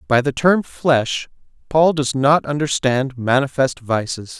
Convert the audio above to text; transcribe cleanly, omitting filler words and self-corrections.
By the term flesh, Paul does not understand manifest vices.